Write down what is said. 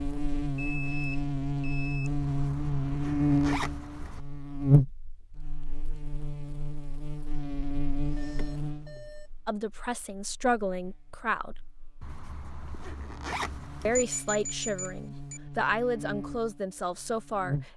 of the pressing, struggling crowd. Very slight shivering. The eyelids unclosed themselves so far